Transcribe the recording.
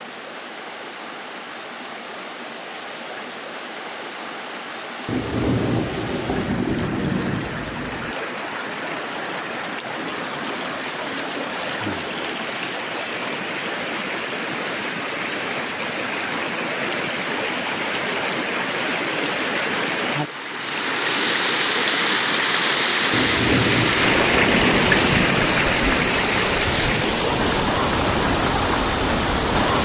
Sim. Cara,